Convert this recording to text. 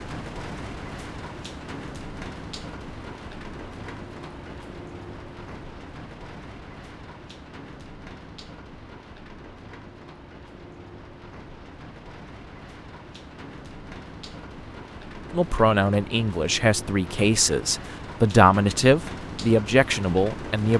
The pronoun in English has three cases: the dominative, the objectionable, and the